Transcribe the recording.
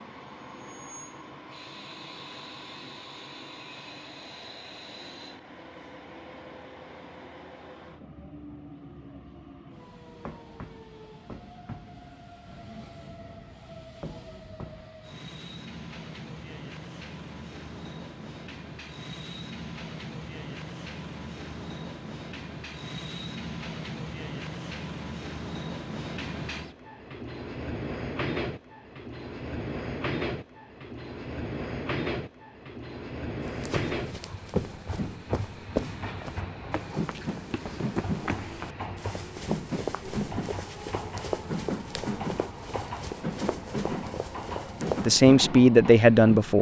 The same speed that they had done before.